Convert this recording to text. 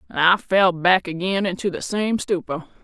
and I fell back again into the same stupor.